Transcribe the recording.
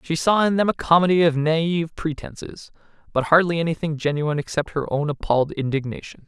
She saw in them a comedy of naive pretenses, but hardly anything genuine except her own appalled indignation.